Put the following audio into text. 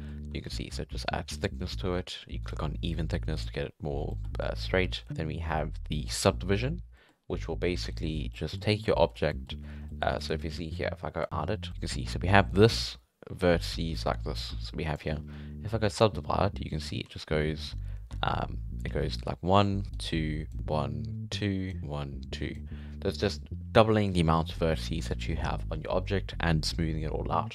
You can see, so it just adds thickness to it. You click on even thickness to get it more straight. Then we have the subdivision, which will basically just take your object. So if you see here, if I go edit, you can see, so we have this vertices like this. So we have here, if I go subdivide, you can see it just goes, it goes like 1, 2, 1, 2, 1, 2. That's just doubling the amount of vertices that you have on your object and smoothing it all out.